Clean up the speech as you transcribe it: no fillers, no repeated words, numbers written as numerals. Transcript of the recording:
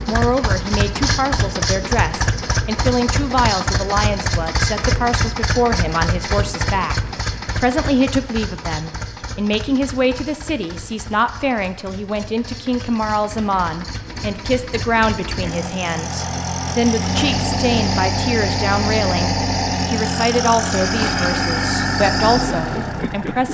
Moreover, he made 2 parcels of their dress, and filling 2 vials with the lion's blood, set the parcels before him on his horse's back. Presently he took leave of them. In making his way to the city, ceased not faring till he went into King Kamar al-Zaman, and kissed the ground between his hands. Then with cheeks stained by tears down railing, he recited also these verses, wept also, and pressing